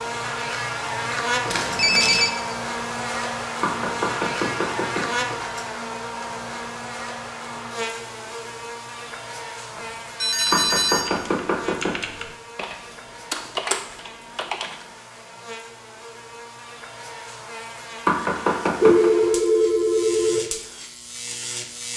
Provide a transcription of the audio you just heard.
(no speech)